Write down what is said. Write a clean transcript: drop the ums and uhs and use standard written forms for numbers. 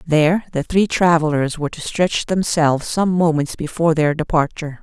There, the three travelers were to stretch themselves some moments before their departure.